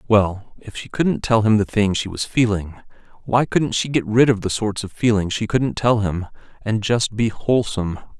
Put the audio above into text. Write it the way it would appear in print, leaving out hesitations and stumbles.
Well, if she couldn't tell him the thing she was feeling, why couldn't she get rid of the sorts of feelings she couldn't tell him and just be wholesome?